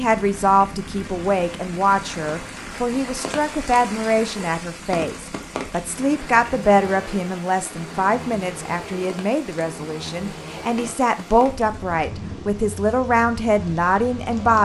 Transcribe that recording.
had resolved to keep awake and watch her, for he was struck with admiration at her face. But sleep got the better of him in less than 5 minutes after he had made the resolution, and he sat bolt upright, with his little round head nodding and bobbing